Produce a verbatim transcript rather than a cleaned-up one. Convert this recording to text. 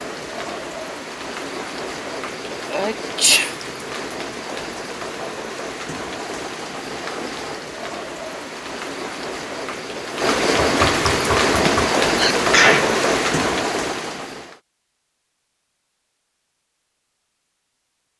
Tack.